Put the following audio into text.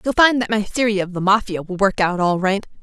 you'll find that my theory of the mafia will work out all right.